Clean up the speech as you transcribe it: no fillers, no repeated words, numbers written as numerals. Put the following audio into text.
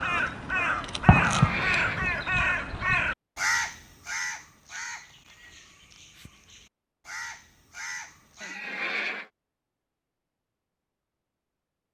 (no speech)